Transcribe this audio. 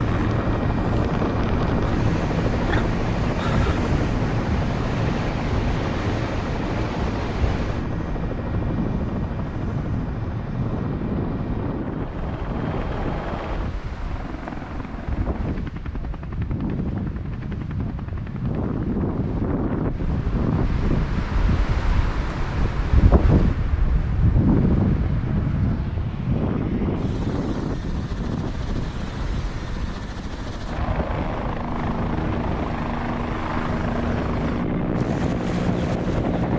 (no speech)